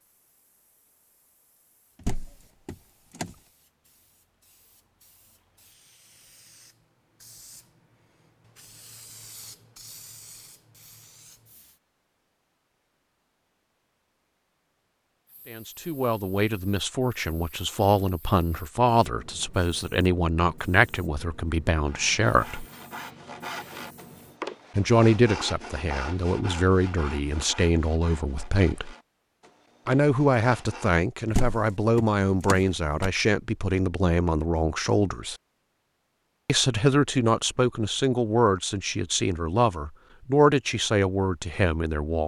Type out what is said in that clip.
Understands too well the weight of the misfortune which has fallen upon her father to suppose that anyone not connected with her can be bound to share it. And Johnny did accept the hand, though it was very dirty and stained all over with paint. I know who I have to thank, and if ever I blow my own brains out, I shan't be putting the blame on the wrong shoulders. Grace had hitherto not spoken a single word since she had seen her lover, nor did she say a word to him in their walk.